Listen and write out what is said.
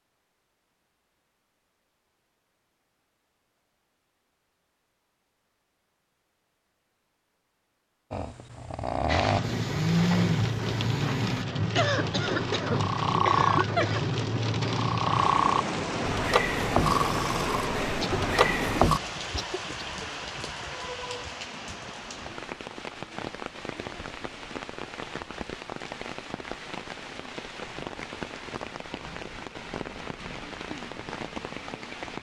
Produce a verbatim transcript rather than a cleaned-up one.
(no speech)